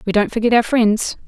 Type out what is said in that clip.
We don't forget our friends.